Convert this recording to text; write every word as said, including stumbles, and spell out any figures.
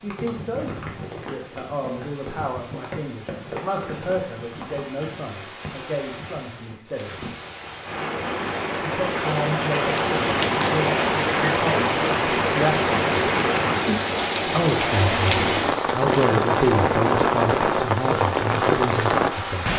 You think so? Richter armed all the power of my fingers, but must have hurt her, though she gave no sign. Her gaze clung to me steadily. He put his arm over her shoulder. You okay? Yeah. Oh, thank you. How dry it would be if I lost my feet and hardness and was put into the hospital.